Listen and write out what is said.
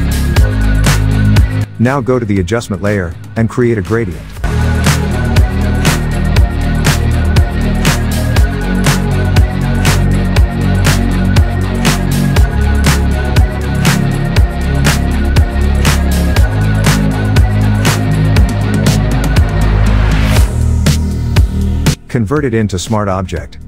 Now go to the adjustment layer, and create a gradient. Convert it into Smart Object.